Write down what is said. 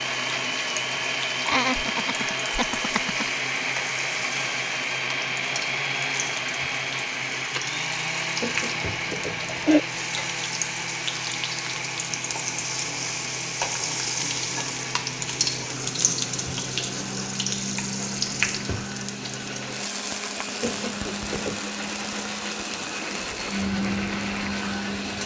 (no speech)